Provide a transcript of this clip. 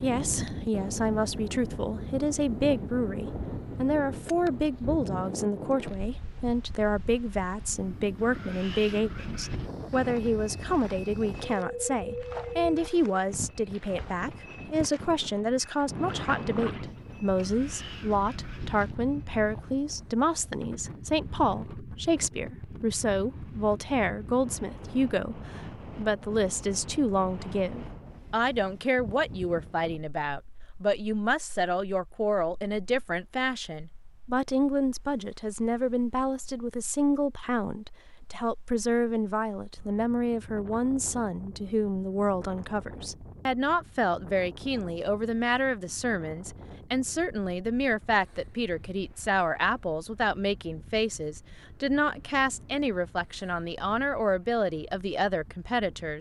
Yes, I must be truthful. It is a big brewery, and there are 4 big bulldogs in the courtway, and there are big vats and big workmen in big aprons. Whether he was accommodated we cannot say, and if he was, did he pay it back, is a question that has caused much hot debate. Moses, Lot, Tarquin, Pericles, Demosthenes, St. Paul, Shakespeare, Rousseau, Voltaire, Goldsmith, Hugo, but the list is too long to give. I don't care what you were fighting about, but you must settle your quarrel in a different fashion. But England's budget has never been ballasted with a single pound to help preserve inviolate the memory of her one son to whom the world uncovers. I had not felt very keenly over the matter of the sermons, and certainly the mere fact that Peter could eat sour apples without making faces did not cast any reflection on the honor or ability of the other competitors.